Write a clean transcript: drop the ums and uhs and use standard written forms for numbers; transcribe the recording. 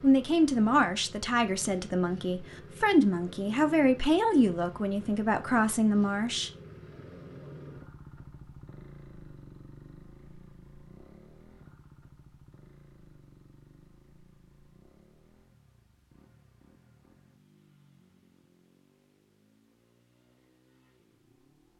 When they came to the marsh, the tiger said to the monkey, "Friend monkey, how very pale you look when you think about crossing the marsh."